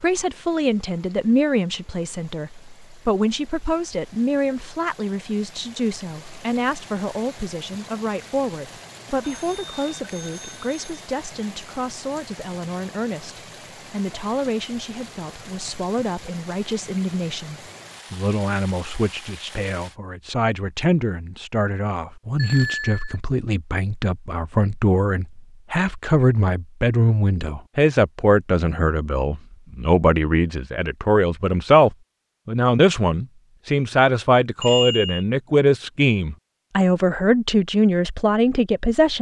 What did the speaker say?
Grace had fully intended that Miriam should play center, but when she proposed it, Miriam flatly refused to do so and asked for her old position of right forward. But before the close of the week, Grace was destined to cross swords with Eleanor and Ernest, and the toleration she had felt was swallowed up in righteous indignation. The little animal switched its tail, for its sides were tender, and started off. One huge drift completely banked up our front door and half covered my bedroom window. His port doesn't hurt a bill. Nobody reads his editorials but himself. But now this one seems satisfied to call it an iniquitous scheme. I overheard 2 juniors plotting to get possession